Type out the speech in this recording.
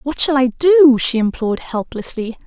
"What shall I do?" she implored helplessly.